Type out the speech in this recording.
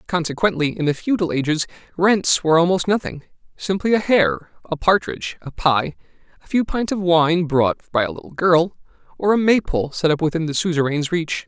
Consequently, in the feudal ages, rents were almost nothing. Simply a hare, a partridge, a pie, a few pints of wine brought by a little girl, or a maypole set up within the suzerain's reach.